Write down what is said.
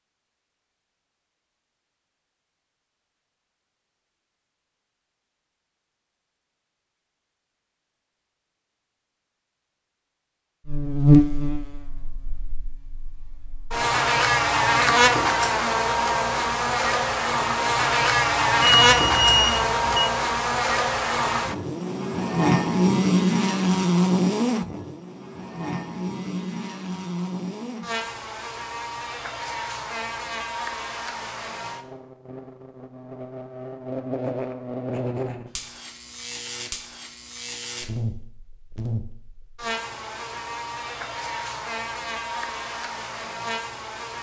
(no speech)